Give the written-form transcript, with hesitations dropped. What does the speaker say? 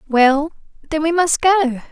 Well, then we must go.